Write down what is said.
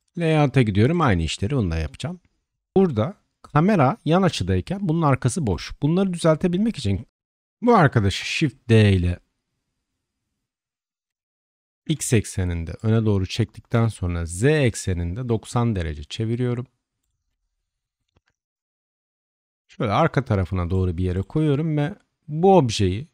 Layout'a gidiyorum. Aynı işleri onunla yapacağım. Burada kamera yan açıdayken bunun arkası boş. Bunları düzeltebilmek için bu arkadaşı Shift D ile X ekseninde öne doğru çektikten sonra Z ekseninde 90 derece çeviriyorum. Şöyle arka tarafına doğru bir yere koyuyorum ve bu objeyi